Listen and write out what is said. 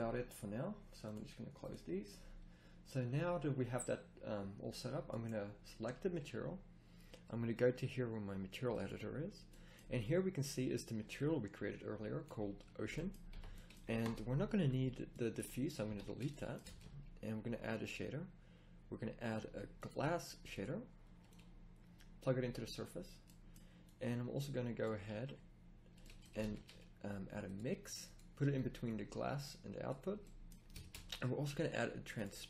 about it for now. So I'm just going to close these. So now that we have that all set up, I'm going to select the material. I'm going to go to here where my material editor is. And here we can see is the material we created earlier called Ocean. And we're not going to need the diffuse, so I'm going to delete that. And we're going to add a shader. We're going to add a glass shader, plug it into the surface. And I'm also going to go ahead and add a mix, put it in between the glass and the output. And we're also going to add a